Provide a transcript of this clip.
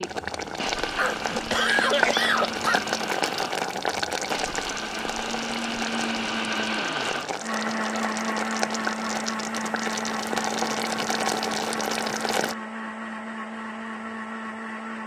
(no speech)